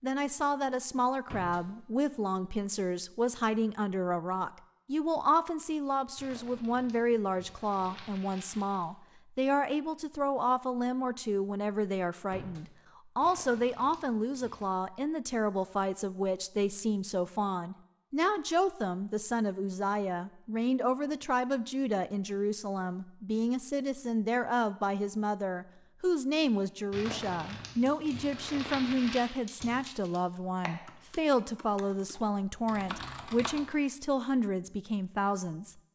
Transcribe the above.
Then I saw that a smaller crab with long pincers was hiding under a rock. You will often see lobsters with one very large claw and one small. They are able to throw off a limb or two whenever they are frightened. Also, they often lose a claw in the terrible fights of which they seem so fond. Now Jotham, the son of Uzziah, reigned over the tribe of Judah in Jerusalem, being a citizen thereof by his mother, whose name was Jerusha. No Egyptian from whom death had snatched a loved one failed to follow the swelling torrent, which increased till hundreds became thousands.